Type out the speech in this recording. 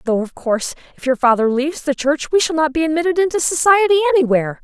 Though, of course, if your father leaves the church, we shall not be admitted into society anywhere.